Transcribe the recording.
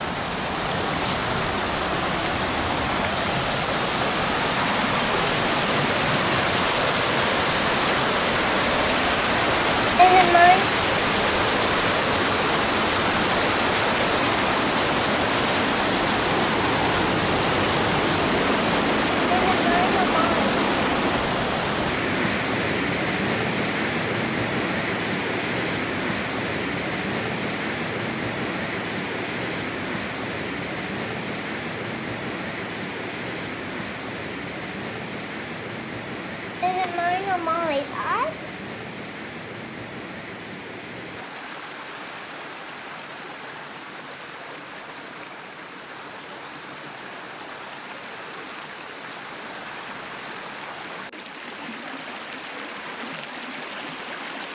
Is it mine? Is it mine or mine? Is it mine or Molly's eye?